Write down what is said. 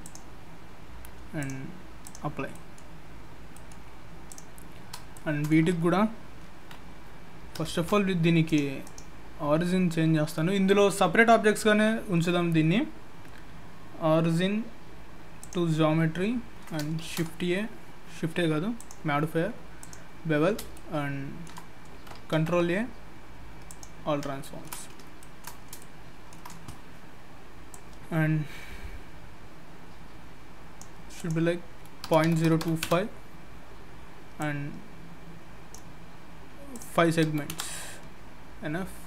And apply. And వీటికి కూడా first of all దీనికి ఆరిజిన్ చేంజ్ చేస్తాను. ఇందులో సపరేట్ ఆబ్జెక్ట్స్గానే ఉంచుదాం దీన్ని. Origin to geometry and shift ఏ కాదు modifier bevel and control A all transforms. And should be like 0.025 and 5 segments enough.